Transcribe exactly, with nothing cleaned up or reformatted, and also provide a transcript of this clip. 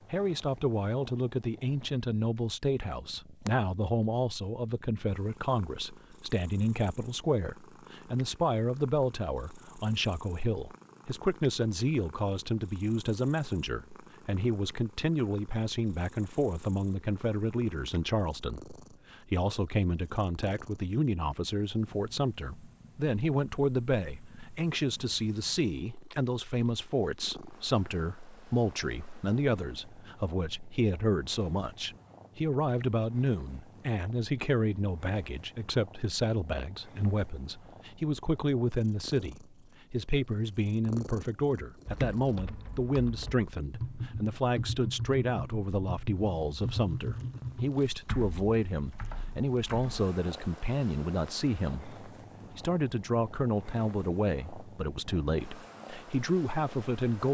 Harry stopped a while to look at the ancient and noble State House, now the home also of the Confederate Congress, standing in Capitol Square, and the spire of the bell tower on Shockoe Hill. His quickness and zeal caused him to be used as a messenger, and he was continually passing back and forth among the Confederate leaders in Charleston. He also came into contact with the Union officers in Fort Sumter. Then he went toward the bay, anxious to see the sea and those famous forts, Sumter, Moultrie, and the others, of which he had heard so much. He arrived about noon, and as he carried no baggage except his saddlebags and weapons, he was quickly within the city, his papers being in perfect order. At that moment the wind strengthened, and the flag stood straight out over the lofty walls of Sumter. He wished to avoid him, and he wished also that his companion would not see him. He started to draw Colonel Talbot away, but it was too late. He drew half of it in gold.